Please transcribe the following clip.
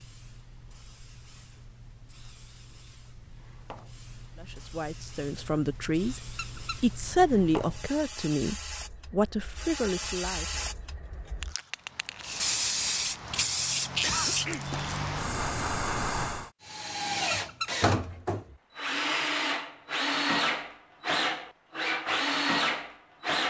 Luscious white stones from the trees, it suddenly occurred to me what a frivolous life.